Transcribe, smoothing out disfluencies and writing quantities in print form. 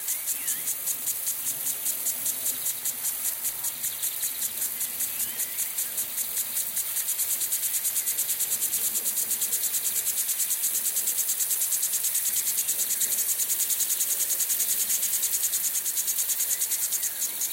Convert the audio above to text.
(no speech)